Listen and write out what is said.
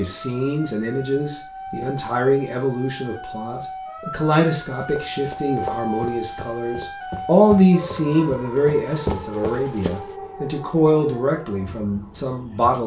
Scenes and images, the untiring evolution of plot, the kaleidoscopic shifting of harmonious colors, all these seem of the very essence of Arabia, and to coil directly from some bottle